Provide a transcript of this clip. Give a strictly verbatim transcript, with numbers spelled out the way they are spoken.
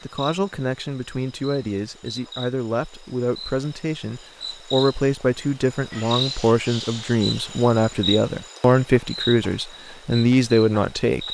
The causal connection between two ideas is either left without presentation or replaced by two different long portions of dreams, one after the other. four and fifty cruisers, and these they would not take.